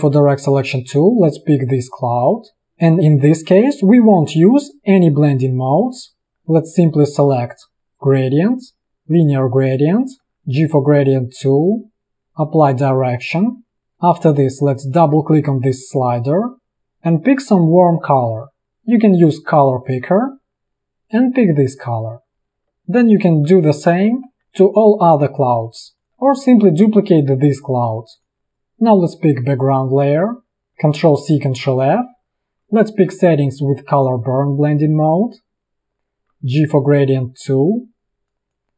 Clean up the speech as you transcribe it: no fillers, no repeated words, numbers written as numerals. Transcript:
For direct selection tool, let's pick this cloud. And in this case, we won't use any blending modes. Let's simply select Gradient, Linear Gradient, G for Gradient tool, apply direction. After this, let's double-click on this slider and pick some warm color. You can use Color Picker and pick this color. Then you can do the same to all other clouds, or simply duplicate this cloud. Now let's pick Background Layer, Ctrl-C, Ctrl-F. Let's pick Settings with Color Burn Blending Mode, G for Gradient tool,